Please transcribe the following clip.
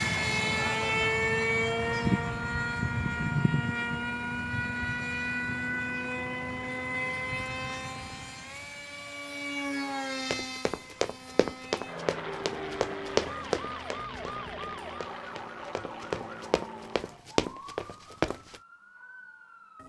(no speech)